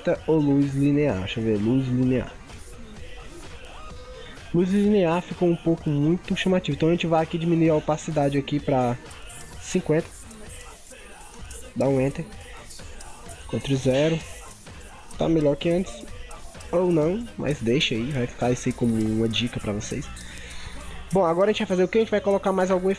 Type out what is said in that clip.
ou luz linear. Deixa eu ver, luz linear. Luz linear ficou um pouco muito chamativo. Então a gente vai aqui diminuir a opacidade aqui para 50. Dá um Enter. Ctrl 0. Tá melhor que antes. Ou não, mas deixa aí. Vai ficar isso aí como uma dica para vocês. Bom, agora a gente vai fazer o que? A gente vai colocar mais algum